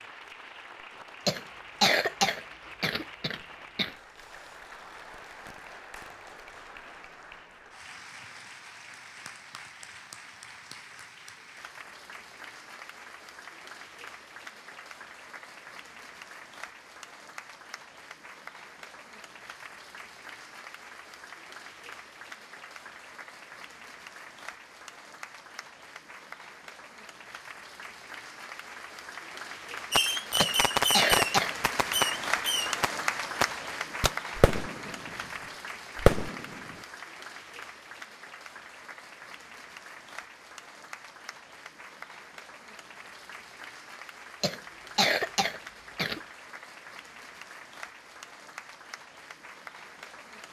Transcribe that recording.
(no speech)